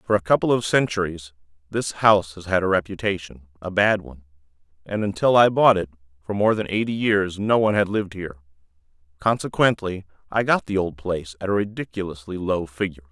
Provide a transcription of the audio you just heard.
For a couple of centuries, this house has had a reputation, a bad one, and until I bought it, for more than 80 years no one had lived here. Consequently, I got the old place at a ridiculously low figure.